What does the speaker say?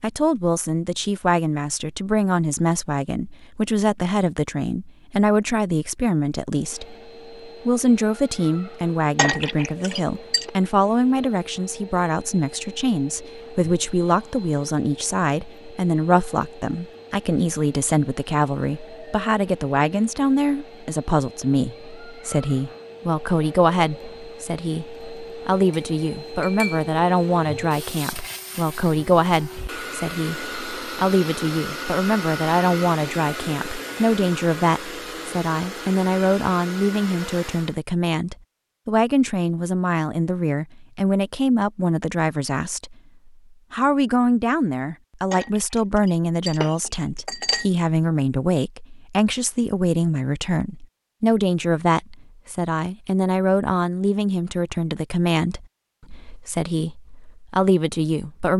I told Wilson, the chief wagon master, to bring on his mess wagon, which was at the head of the train, and I would try the experiment at least. Wilson drove the team and wagon to the brink of the hill, and following my directions he brought out some extra chains, with which we locked the wheels on each side, and then rough-locked them. I can easily descend with the cavalry, but how to get the wagons down there is a puzzle to me, said he. Well, Cody, go ahead, said he. I'll leave it to you, but remember that I don't want a dry camp. Well, Cody, go ahead, said he. I'll leave it to you, but remember that I don't want a dry camp. No danger of that, said I, and then I rode on, leaving him to return to the command. The wagon train was a mile in the rear, and when it came up, one of the drivers asked, "How are we going down there?" A light was still burning in the general's tent, he having remained awake, anxiously awaiting my return. No danger of that, said I, and then I rode on, leaving him to return to the command. Said he, I'll leave it to you, but